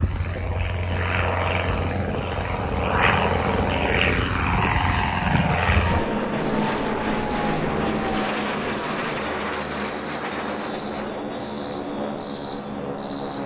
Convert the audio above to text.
(no speech)